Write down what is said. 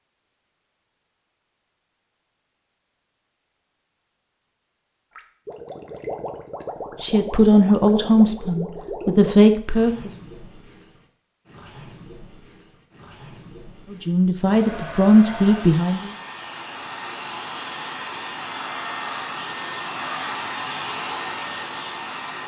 She had put on her old homespun with a vague purpose. June divided the bronze heap behind her.